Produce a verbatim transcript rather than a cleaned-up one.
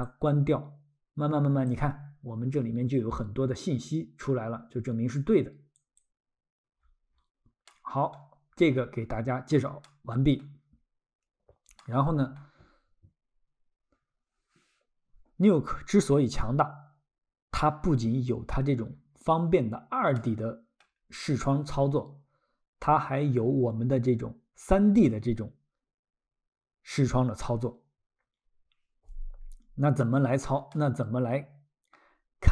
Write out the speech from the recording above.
关掉，慢慢慢慢你看我们这里面就有很多的信息出来了，就证明是对的。好，这个给大家介绍完毕。然后呢 Nuke 之所以强大，它不仅有它这种方便的二 D 的视窗操作，它还有我们的这种三 D 的这种视窗的操作。那怎么来操？那怎么来